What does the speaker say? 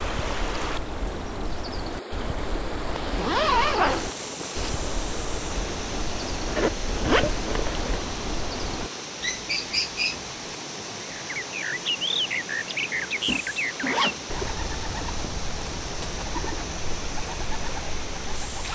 (no speech)